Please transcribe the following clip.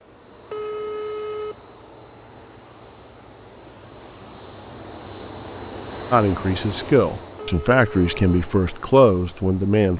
Not increases skill. And factories can be first closed when demand